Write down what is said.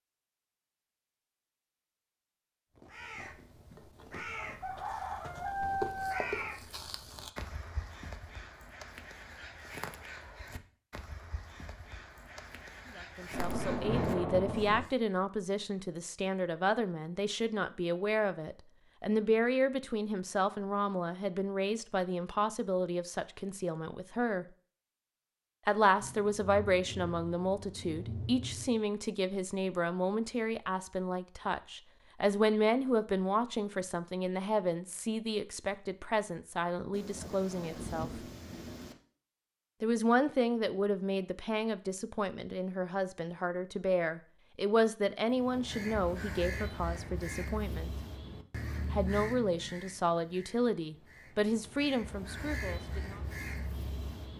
Themselves so ably that if he acted in opposition to the standard of other men, they should not be aware of it, and the barrier between himself and Romola had been raised by the impossibility of such concealment with her. At last there was a vibration among the multitude, each seeming to give his neighbor a momentary aspen-like touch, as when men who have been watching for something in the heavens see the expected presence silently disclosing itself. There was one thing that would have made the pang of disappointment in her husband harder to bear. It was that anyone should know he gave her cause for disappointment. Had no relation to solid utility, but his freedom from scruples did not.